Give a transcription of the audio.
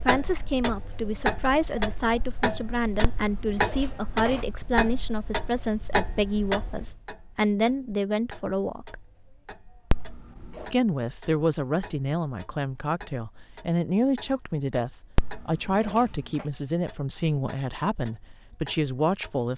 Francis came up to be surprised at the sight of Mr. Brandon and to receive a hurried explanation of his presence at Peggy Walker's, and then they went for a walk. To begin with, there was a rusty nail in my clam cocktail, and it nearly choked me to death. I tried hard to keep Mrs. Innitt from seeing what had happened, but she is watchful if